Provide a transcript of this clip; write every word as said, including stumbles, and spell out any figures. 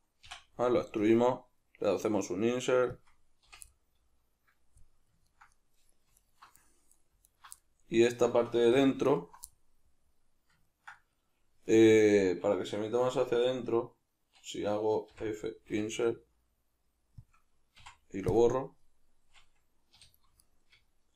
¿Vale? Lo extruimos, le hacemos un insert y esta parte de dentro, eh, para que se meta más hacia adentro, si hago F insert y lo borro,